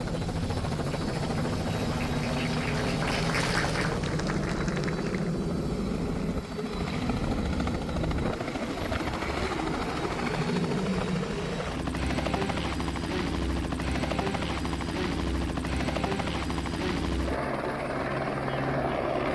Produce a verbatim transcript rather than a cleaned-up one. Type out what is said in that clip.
(no speech)